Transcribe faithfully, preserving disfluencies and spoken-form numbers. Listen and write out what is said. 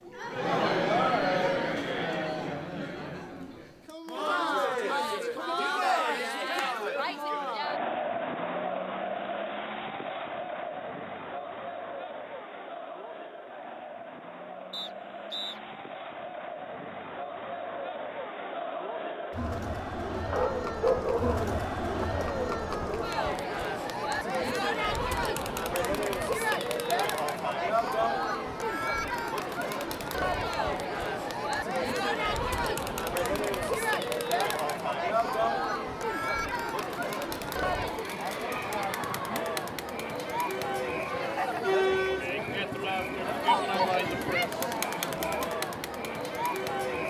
(no speech)